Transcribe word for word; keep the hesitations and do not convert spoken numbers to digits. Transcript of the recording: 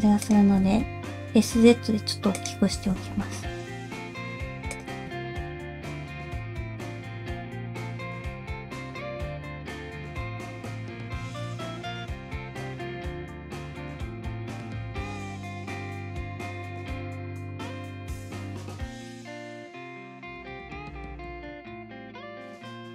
気がするので エスゼット でちょっと大きくしておきます。